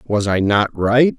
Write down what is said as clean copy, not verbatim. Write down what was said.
Was I not right?